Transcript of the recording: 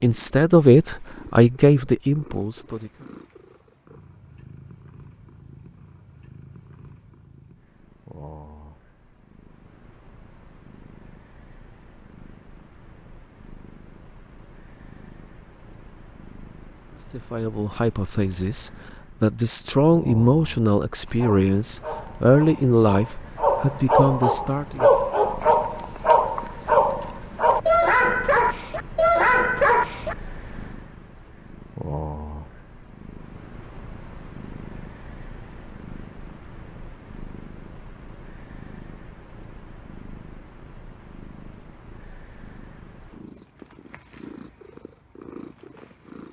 Instead of it, I gave the impulse to the... justifiable hypothesis that the strong emotional experience early in life had become the starting.